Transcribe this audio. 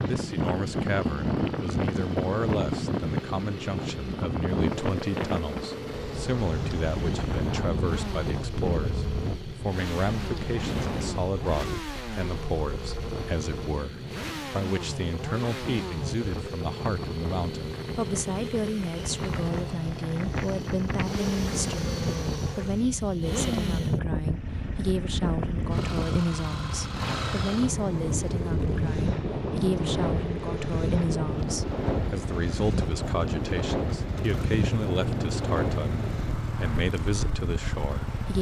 This enormous cavern was neither more or less than the common junction of nearly 20 tunnels, similar to that which had been traversed by the explorers, forming ramifications of the solid rock and the pores, as it were, by which the internal heat exuded from the heart of the mountain. While beside peering heads were girl of 19 who had been paddling in the stream, but when he saw Liz sitting up and crying, he gave a shout and caught her in his arms. As the result of his cogitations, he occasionally left his tar tug and made a visit to the shore.